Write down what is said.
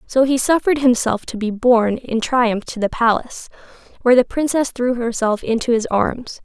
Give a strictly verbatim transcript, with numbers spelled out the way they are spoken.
So he suffered himself to be borne in triumph to the palace, where the princess threw herself into his arms.